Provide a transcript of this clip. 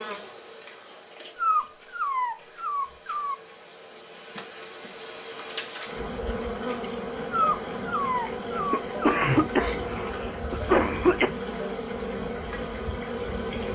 (no speech)